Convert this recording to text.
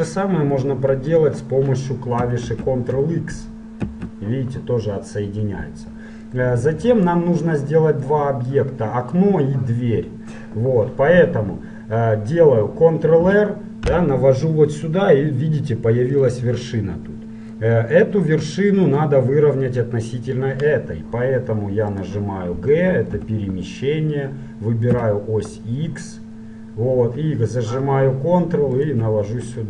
То же самое можно проделать с помощью клавиши Ctrl-X. Видите, тоже отсоединяется. Затем нам нужно сделать два объекта, окно и дверь. Вот, поэтому делаю Ctrl-R, да, навожу вот сюда, и видите, появилась вершина тут. Эту вершину надо выровнять относительно этой, поэтому я нажимаю G, это перемещение, выбираю ось X, вот, и зажимаю Ctrl и навожу сюда.